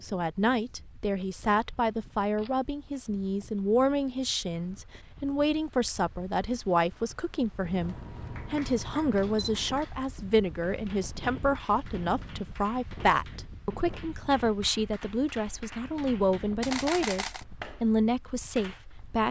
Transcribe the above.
So at night there he sat by the fire rubbing his knees and warming his shins, and waiting for supper that his wife was cooking for him. And his hunger was as sharp as vinegar, and his temper hot enough to fry fat. So quick and clever was she that the blue dress was not only woven but embroidered, and Lineik was safe back